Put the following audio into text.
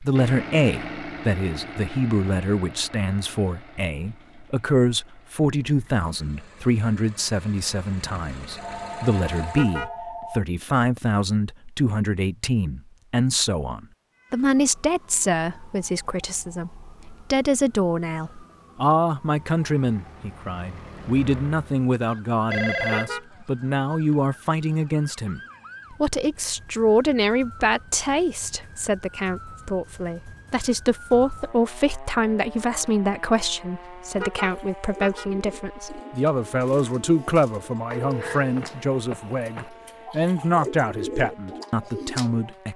The letter A, that is, the Hebrew letter which stands for A, occurs 42,377 times. The letter B, 35,218, and so on. "The man is dead, sir," was his criticism. "Dead as a doornail." "Ah, my countrymen," he cried, "we did nothing without God in the past, but now you are fighting against him." "What extraordinary bad taste," said the Count thoughtfully. "That is the 4th or 5th time that you've asked me that question," said the Count with provoking indifference. "The other fellows were too clever for my young friend, Joseph Wegg, and knocked out his patent." Not the Talmud